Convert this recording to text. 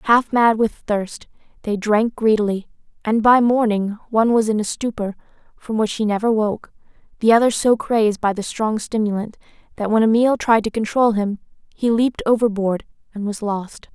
Half mad with thirst, they drank greedily, and by morning one was in a stupor from which he never woke, the other so crazed by the strong stimulant that when Emile tried to control him, he leaped overboard and was lost.